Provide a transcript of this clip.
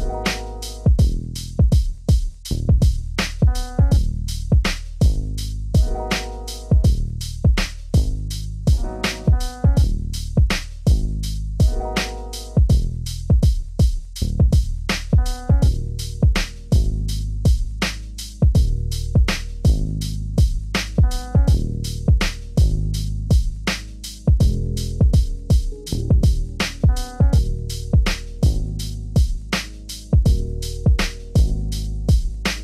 (no speech)